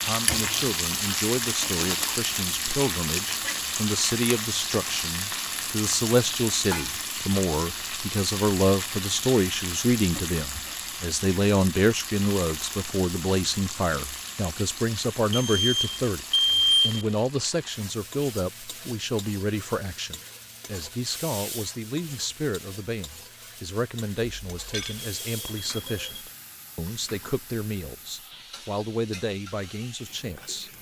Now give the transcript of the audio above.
Ham and the children enjoyed the story of Krishna's pilgrimage from the city of destruction to the celestial city, the more because of her love for the story she was reading to them, as they lay on bearskin rugs before the blazing fire. Now this brings up our number here to 30, and when all the sections are filled up, we shall be ready for action. As Giscard was the leading spirit of the band, his recommendation was taken as amply sufficient. They cooked their meals, whiled away the day by games of chance,